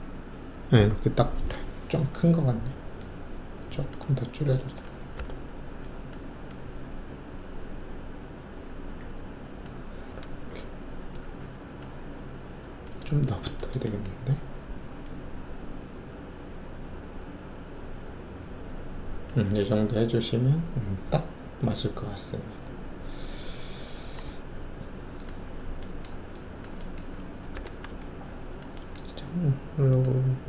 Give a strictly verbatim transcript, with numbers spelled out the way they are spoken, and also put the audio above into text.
네, 이렇게 딱 좀 큰 것 같네. 조금 더 줄여야 돼. 좀 더 붙어야 되겠는데. 음, 이 정도 해주시면 음, 딱 맞을 것 같습니다. 음,